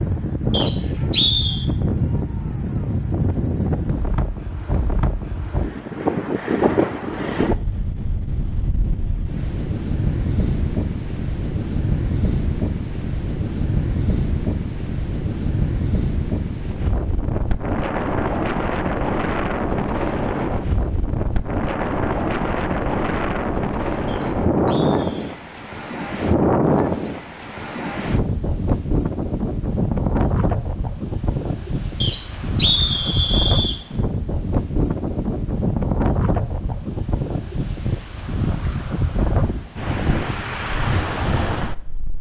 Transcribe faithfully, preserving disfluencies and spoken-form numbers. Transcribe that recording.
(no speech)